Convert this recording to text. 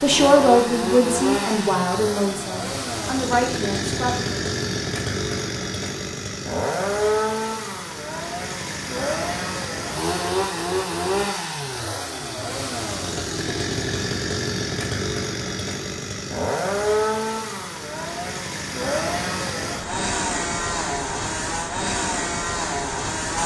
The shore road was woodsy and wild and lonesome. On the right ran scrubbery.